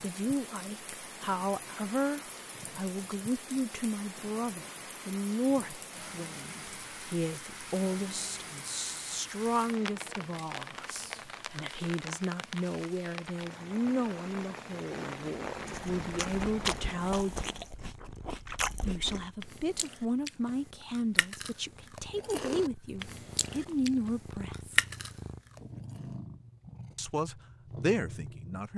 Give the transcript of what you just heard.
If you like, however, I will go with you to my brother, the North Wind. He is the oldest and strongest of all of us, and if he does not know where it is, no one in the whole world will be able to tell you. You shall have a bit of one of my candles, which you can take away with you, hidden in your breast. This was their thinking, not her.